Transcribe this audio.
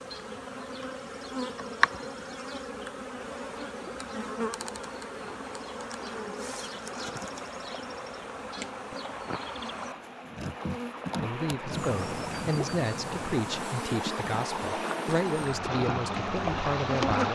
Believe his boat and his nets to preach and teach the gospel. Write what was to be a most important part of our Bible